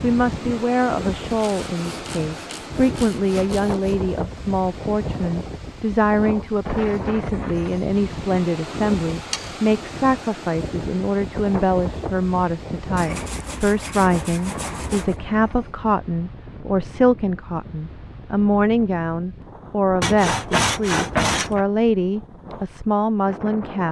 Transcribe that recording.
We must beware of a shoal in this case. Frequently a young lady of small fortune, desiring to appear decently in any splendid assembly, makes sacrifices in order to embellish her modest attire. First rising is a cap of cotton or silk and cotton, a morning gown or a vest with sleeves. For a lady, a small muslin cap